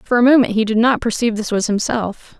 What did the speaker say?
For a moment he did not perceive this was himself.